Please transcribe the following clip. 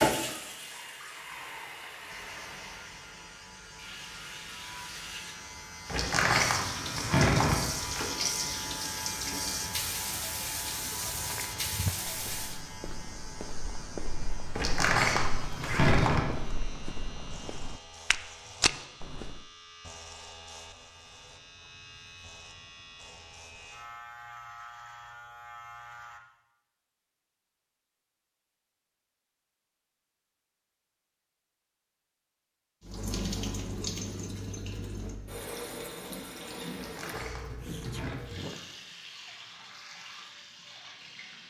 (no speech)